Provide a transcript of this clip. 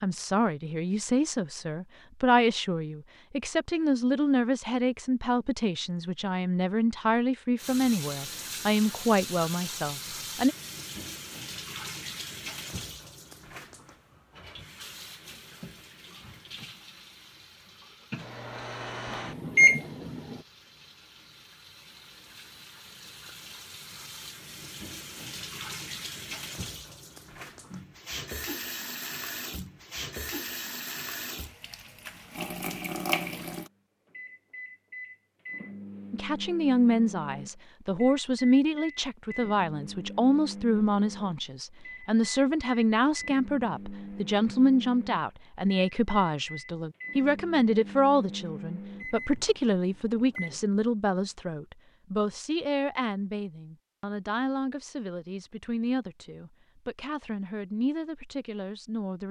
"I'm sorry to hear you say so, sir, but I assure you, excepting those little nervous headaches and palpitations which I am never entirely free from anywhere, I am quite well myself. Catching the young men's eyes, the horse was immediately checked with a violence which almost threw him on his haunches, and the servant having now scampered up, the gentleman jumped out, and the equipage was delivered. He recommended it for all the children, but particularly for the weakness in little Bella's throat, both sea air and bathing, on a dialogue of civilities between the other two, but Catherine heard neither the particulars nor the